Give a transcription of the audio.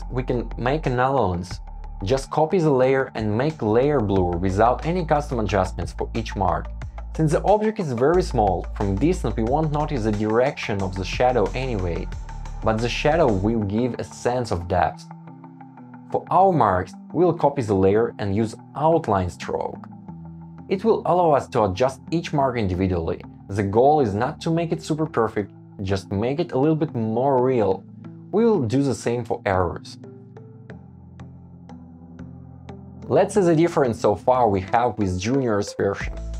we can make an allowance. Just copy the layer and make layer blur without any custom adjustments for each mark. Since the object is very small, from distance we won't notice the direction of the shadow anyway, but the shadow will give a sense of depth. For our marks, we'll copy the layer and use outline stroke. It will allow us to adjust each mark individually. The goal is not to make it super perfect, just make it a little bit more real. We will do the same for errors. Let's see the difference so far we have with Junior's version.